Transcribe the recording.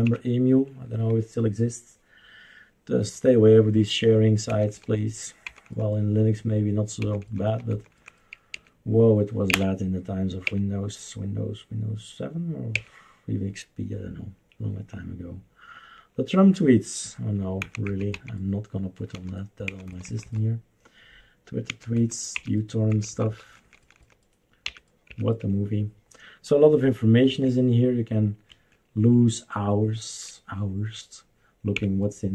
Remember Emu? I don't know if it still exists. Just stay away with these sharing sites, please. Well, in Linux maybe not so bad, but whoa, it was bad in the times of Windows 7 or even XP, I don't know, a long time ago. The Trump tweets, oh no, really, I'm not gonna put on that on my system here. Twitter tweets, uTorrent stuff, what a movie. So a lot of information is in here. You can lose hours looking what's in